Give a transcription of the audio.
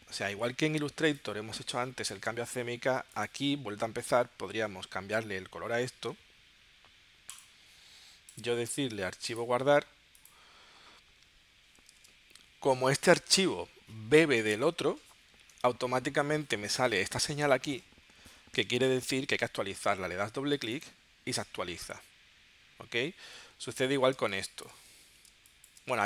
O sea, igual que en Illustrator hemos hecho antes el cambio a CMYK, aquí, vuelta a empezar, podríamos cambiarle el color a esto. Yo decirle archivo guardar. Como este archivo bebe del otro, automáticamente me sale esta señal aquí, que quiere decir que hay que actualizarla. Le das doble clic y se actualiza. ¿Ok? Sucede igual con esto.